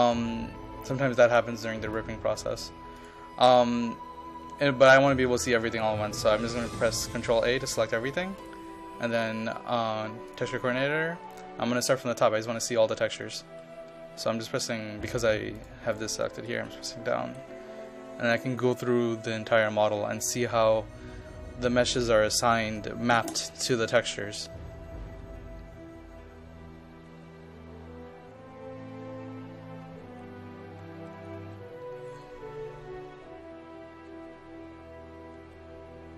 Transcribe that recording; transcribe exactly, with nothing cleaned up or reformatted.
Um, sometimes that happens during the ripping process. Um, and, but I want to be able to see everything all at once, so I'm just going to press control A to select everything. And then on uh, texture coordinator, I'm going to start from the top. I just want to see all the textures. So I'm just pressing, because I have this selected here, I'm just pressing down. And I can go through the entire model and see how the meshes are assigned, mapped to the textures.